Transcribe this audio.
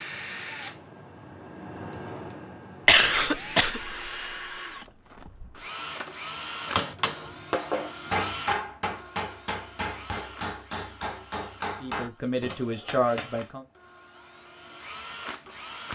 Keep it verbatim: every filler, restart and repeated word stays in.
People committed to his charge by con-